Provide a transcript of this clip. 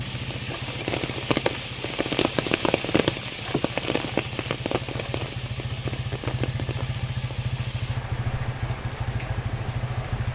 (no speech)